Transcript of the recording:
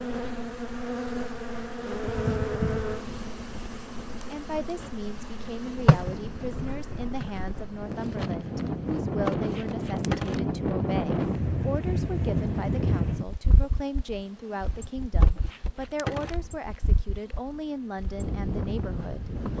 And by this means became in reality prisoners in the hands of Northumberland, whose will they were necessitated to obey. Orders were given by the council to proclaim Jane throughout the kingdom, but their orders were executed only in London and the neighbourhood.